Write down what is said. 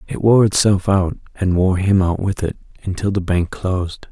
It wore itself out and wore him out with it until the bank closed.